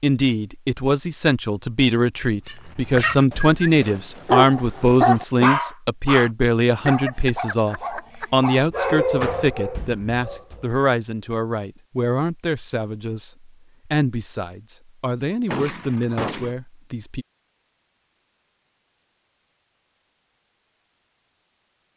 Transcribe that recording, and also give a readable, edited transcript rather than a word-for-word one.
Indeed, it was essential to beat a retreat, because some 20 natives, armed with bows and slings, appeared barely 100 paces off, on the outskirts of a thicket that masked the horizon to our right. "Where aren't there savages? And besides, are they any worse than men elsewhere, these people?"